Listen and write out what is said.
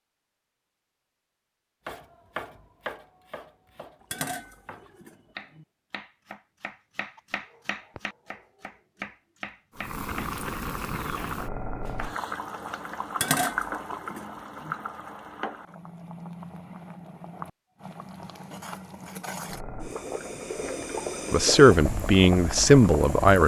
The servant being the symbol of Irish